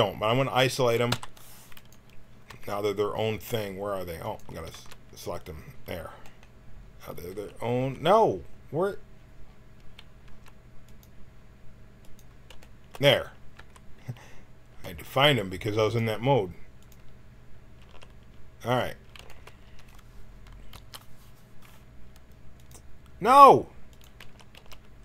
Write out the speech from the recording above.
don't, but I'm going to isolate them. Now they're their own thing. Where are they? Oh, I'm going to select them there. Now they're their own. No, where? There. I had to find them because I was in that mode. All right. No.